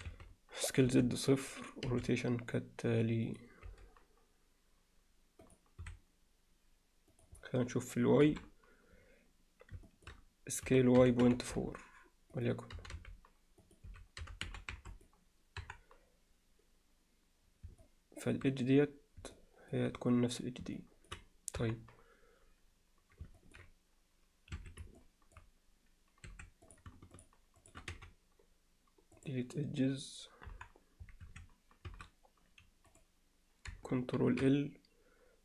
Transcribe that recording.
سكيل زد 0 روتيشن كالتالي. خلينا نشوف في الواي سكيل واي 0.4 وليكن فالإيدج ديت هي تكون نفس الإيدج دي. طيب delete edges Ctrl L